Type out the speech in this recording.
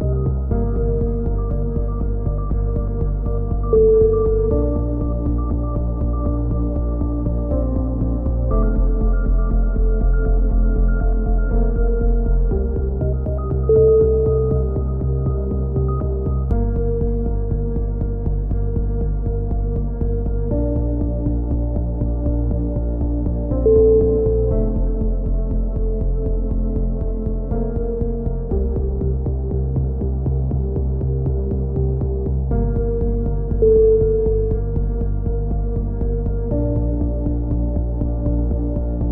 (no speech)